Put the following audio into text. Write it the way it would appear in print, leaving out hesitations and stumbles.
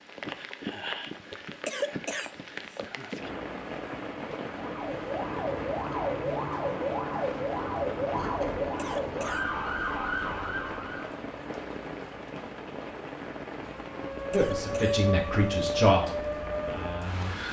It's fetching that creature's chart.